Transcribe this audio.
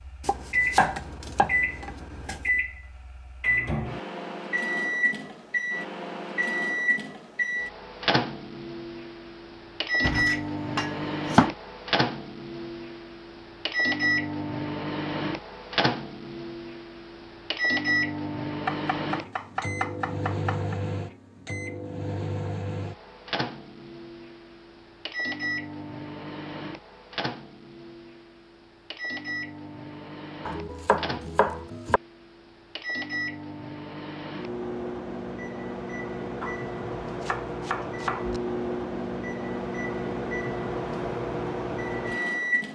(no speech)